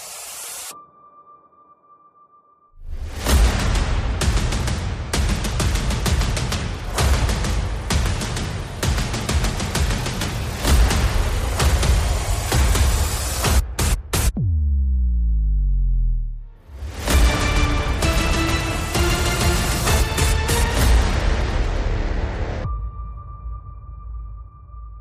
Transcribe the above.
(no speech)